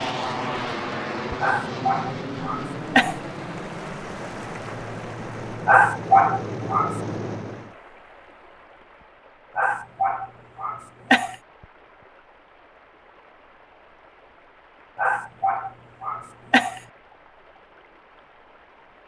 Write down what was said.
(no speech)